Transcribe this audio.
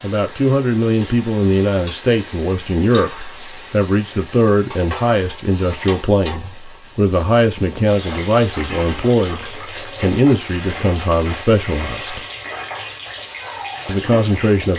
About 200 million people in the United States and Western Europe have reached the third and highest industrial plane, where the highest mechanical devices are employed and industry becomes highly specialized. The concentration of